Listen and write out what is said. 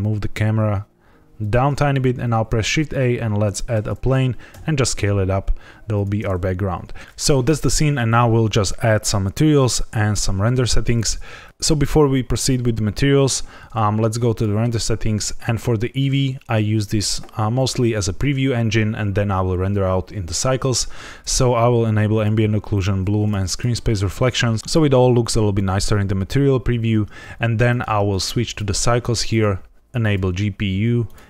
Move the camera down tiny bit and I'll press Shift A and let's add a plane and just scale it up. That will be our background. So that's the scene, and now we'll just add some materials and some render settings. So before we proceed with the materials, let's go to the render settings, and for the Eevee I use this mostly as a preview engine, and then I will render out in the cycles. So I will enable ambient occlusion, bloom and screen space reflections, so it all looks a little bit nicer in the material preview, and then I will switch to the cycles here, enable GPU